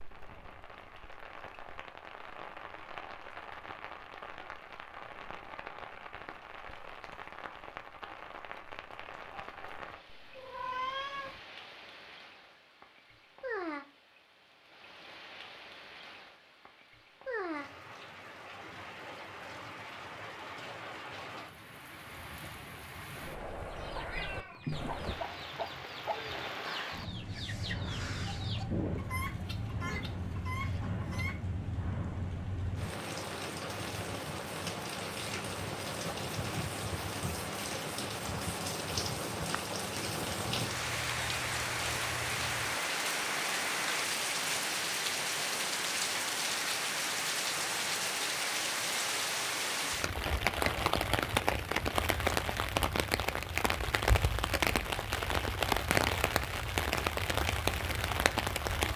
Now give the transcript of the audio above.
(no speech)